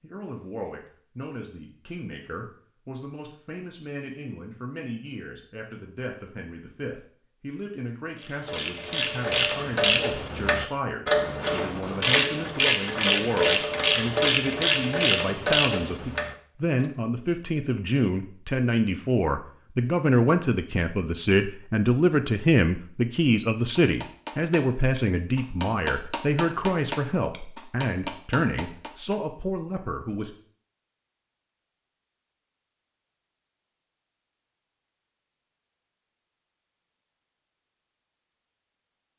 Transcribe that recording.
The Earl of Warwick, known as the Kingmaker, was the most famous man in England for many years after the death of Henry V. He lived in a great castle with 2 towers higher than most church spires. It was one of the handsomest dwellings in the world, and was visited every year by thousands of people. Then, on the 15th of June, 1094, the governor went to the camp of the Cid and delivered to him the keys of the city. As they were passing a deep mire, they heard cries for help, and, turning, saw a poor leper who was